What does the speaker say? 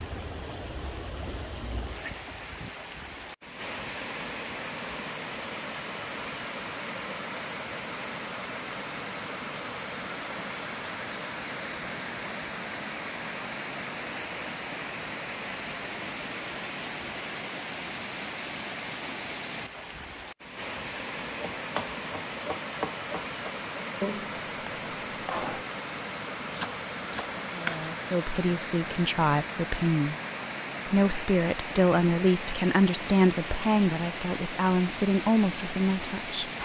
So piteously contrived for pain. No spirit still unreleased can understand the pang that I felt with Allen sitting almost within my touch.